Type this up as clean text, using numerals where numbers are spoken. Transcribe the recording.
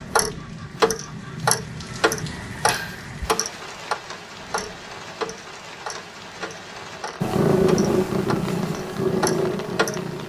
(no speech)